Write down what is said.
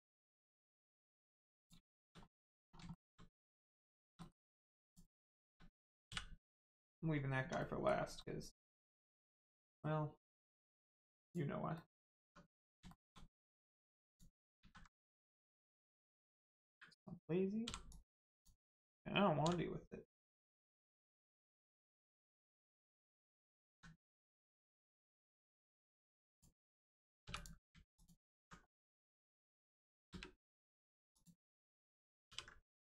I'm leaving that guy for last because, well, you know why. I'm lazy and I don't want to deal with it.